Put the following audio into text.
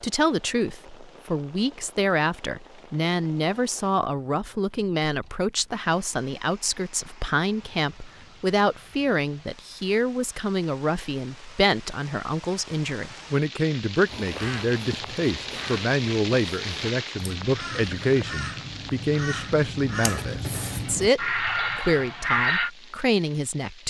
To tell the truth, for weeks thereafter, Nan never saw a rough-looking man approach the house on the outskirts of Pine Camp without fearing that here was coming a ruffian bent on her uncle's injury. When it came to brickmaking, their distaste for manual labor in connection with book education became especially manifest. "That's it?" queried Tom, craning his neck